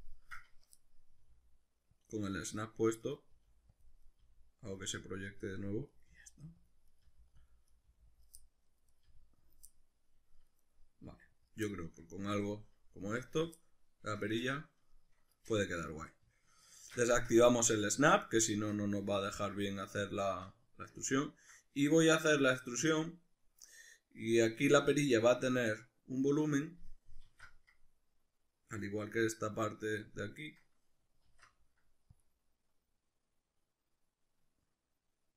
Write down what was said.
Con el snap puesto, hago que se proyecte de nuevo y ya está. Vale, yo creo que con algo como esto, la perilla puede quedar guay. Desactivamos el snap, que si no, no nos va a dejar bien hacer la extrusión. Y voy a hacer la extrusión. Y aquí la perilla va a tener un volumen, al igual que esta parte de aquí.